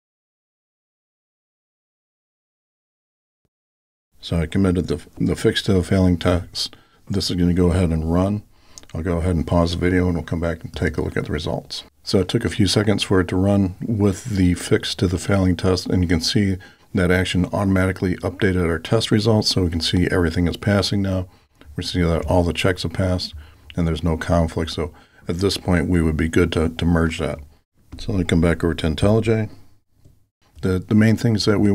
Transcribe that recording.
So I committed the fixed tail failing test. This is going to go ahead and run. I'll go ahead and pause the video and we'll come back and take a look at the results. So it took a few seconds for it to run with the fix to the failing test, and you can see that action automatically updated our test results, so we can see everything is passing now. We see that all the checks have passed and there's no conflict, so at this point we would be good to merge that. So let me come back over to IntelliJ. The main things that we